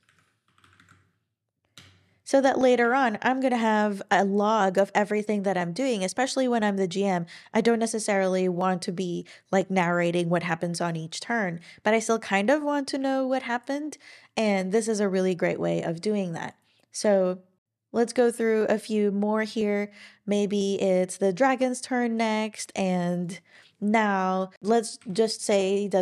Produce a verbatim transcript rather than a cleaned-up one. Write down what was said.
So that later on, I'm going to have a log of everything that I'm doing, especially when I'm the G M. I don't necessarily want to be like narrating what happens on each turn, but I still kind of want to know what happened. And this is a really great way of doing that. So let's go through a few more here. Maybe it's the dragon's turn next, and now let's just say that